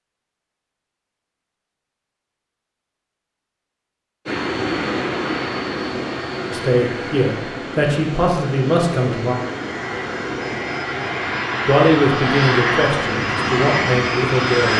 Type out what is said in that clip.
Stay here. That she possibly must come tomorrow. Dolly was beginning to question as to what made little girls